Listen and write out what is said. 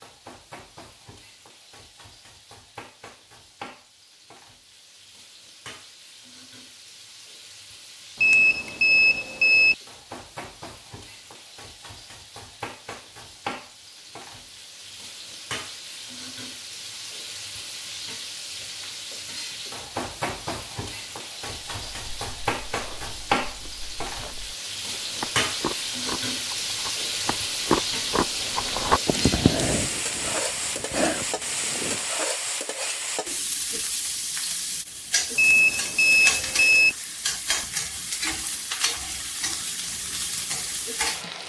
(no speech)